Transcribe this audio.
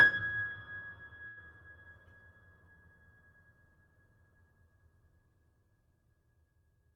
(no speech)